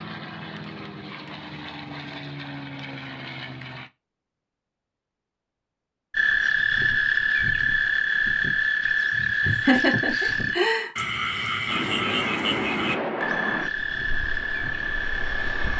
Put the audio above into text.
(no speech)